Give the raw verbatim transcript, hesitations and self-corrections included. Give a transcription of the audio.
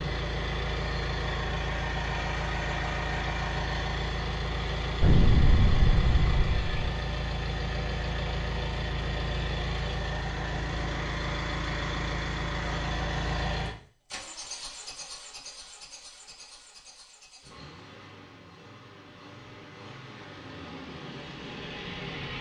(no speech)